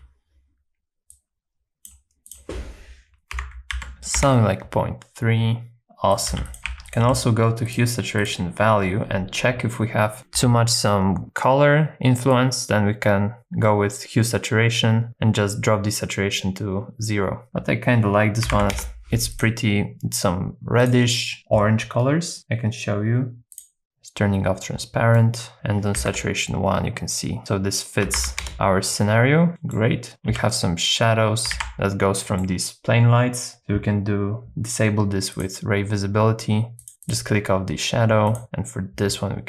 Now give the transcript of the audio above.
Something like 0.3, awesome. Can also go to hue saturation value and check if we have too much some color influence, then we can go with hue saturation and just drop the saturation to 0. But I kind of like this one. It's pretty, it's some reddish orange colors. I can show you. It's turning off transparent, and on saturation 1 you can see. So this fits our scenario. Great. We have some shadows that goes from these plane lights. So we can disable this with ray visibility. Just click off the shadow, and for this one we